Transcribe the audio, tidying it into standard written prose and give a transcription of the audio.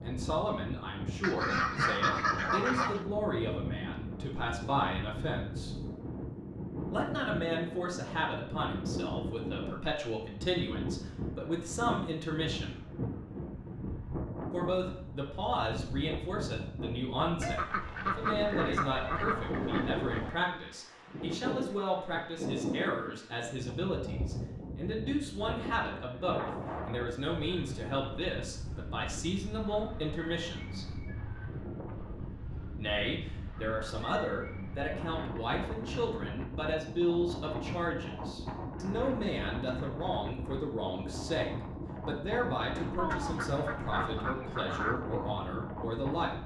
And Solomon, I'm sure, saith, it is the glory of a man to pass by an offense. Let not a man force a habit upon himself with a perpetual continuance, but with some intermission. For both the pause reinforceth the new onset. If a man that is not perfect be ever in practice, he shall as well practice his errors as his abilities, and induce one habit of both, and there is no means to help this, but by seasonable intermissions. Nay, there are some other that account wife and children but as bills of charges. No man doth a wrong for the wrong's sake, but thereby to purchase himself profit or pleasure or honor or the like.